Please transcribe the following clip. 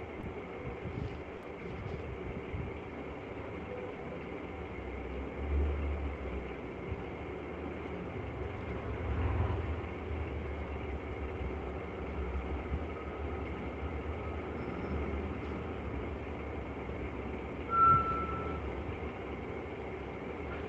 (no speech)